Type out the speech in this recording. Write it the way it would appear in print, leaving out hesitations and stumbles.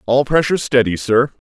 All pressure steady, sir.